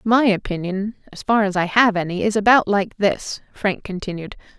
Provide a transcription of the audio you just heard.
My opinion, as far as I have any, is about like this, Frank continued.